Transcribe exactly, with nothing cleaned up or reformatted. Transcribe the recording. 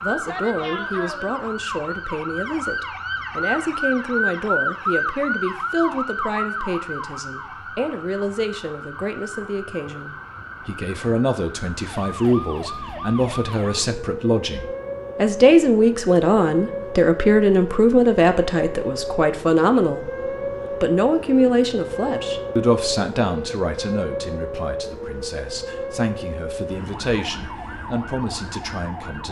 Thus adorned, he was brought on shore to pay me a visit, and as he came through my door, he appeared to be filled with the pride of patriotism and a realization of the greatness of the occasion. He gave her another twenty-five rubles and offered her a separate lodging. As days and weeks went on, there appeared an improvement of appetite that was quite phenomenal, but no accumulation of flesh. Rudolf sat down to write a note in reply to the princess, thanking her for the invitation and promising to try and come to